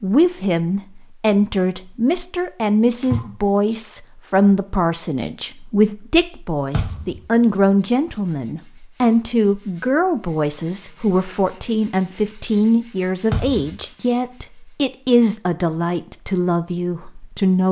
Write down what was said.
With him entered Mr. and Mrs. Boyce from the parsonage, with Dick Boyce, the ungrown gentleman, and 2 girl Boyces who were 14 and 15 years of age. Yet it is a delight to love you, to know